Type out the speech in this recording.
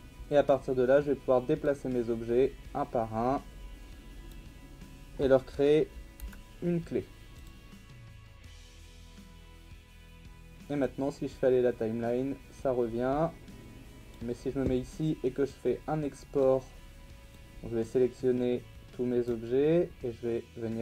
Et à partir de là, je vais pouvoir déplacer mes objets un par un et leur créer une clé. Et maintenant, si je fais aller la timeline, ça revient. Mais si je me mets ici et que je fais un export, je vais sélectionner tous mes objets et je vais venir